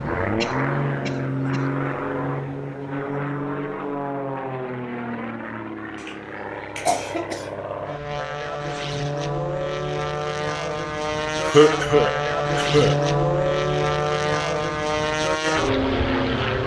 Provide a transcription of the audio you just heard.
(no speech)